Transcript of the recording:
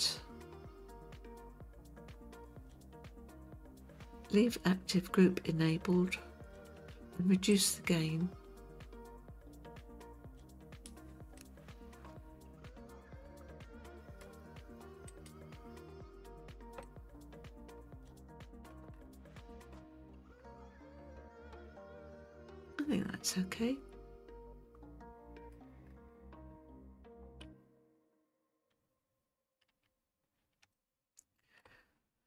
Leave active group enabled and reduce the gain. I think that's okay.